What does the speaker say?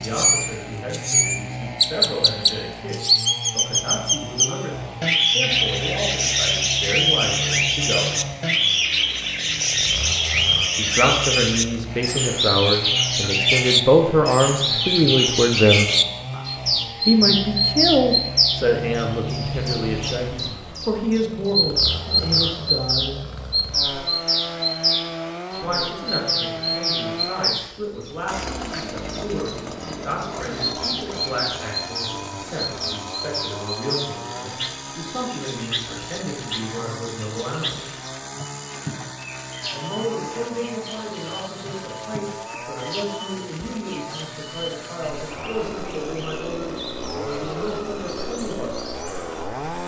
The opposite is educated received several energetic hits, but could not see who delivered them. Therefore, they all decided very wisely to go. She dropped to her knees, facing the flowers, and extended both her arms pleadingly towards them. "He might be killed," said Anne, looking tenderly at Shaggy, "for he is mortal and able to die." "Why, isn't that the thing to envy? His eyes split with laughter," she said forward. Dot's friend repeated the last action with the contempt she expected of a real gentleman, who thought the Indian was pretending to be one of those noble animals. "And mother was so dignified when offered this a pipe, but unless you immediately pacify the child and force him to obey my orders, there will be no further coming of us."